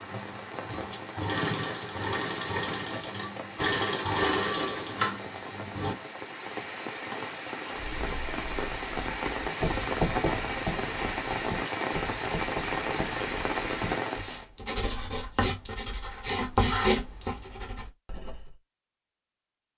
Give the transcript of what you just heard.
(no speech)